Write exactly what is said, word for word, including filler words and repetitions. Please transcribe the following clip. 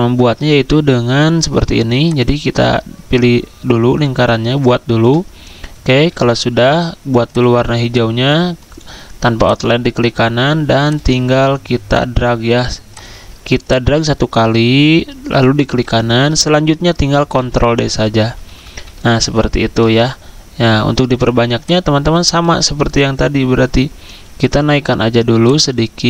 membuatnya yaitu dengan seperti ini. Jadi kita pilih dulu lingkarannya, buat dulu. Oke, kalau sudah, buat dulu warna hijaunya tanpa outline, diklik kanan dan tinggal kita drag ya. Kita drag satu kali lalu diklik kanan, selanjutnya tinggal kontrol D saja. Nah, seperti itu ya. Ya, untuk diperbanyaknya teman-teman sama seperti yang tadi, berarti kita naikkan aja dulu sedikit.